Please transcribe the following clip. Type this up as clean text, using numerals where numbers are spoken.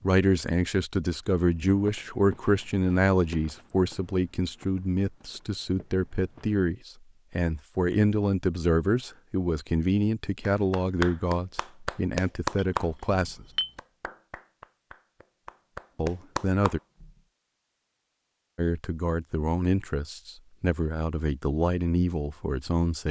Writers anxious to discover Jewish or Christian analogies forcibly construed myths to suit their pet theories, and for indolent observers, it was convenient to catalog their gods in antithetical classes than others, to guard their own interests, never out of a delight in evil for its own sake.